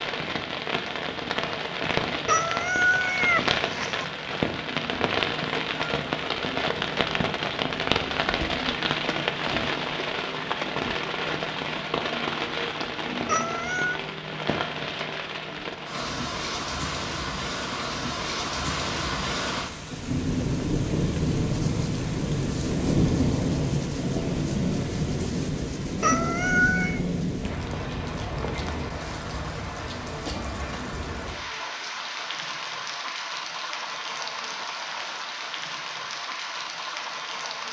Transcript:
(no speech)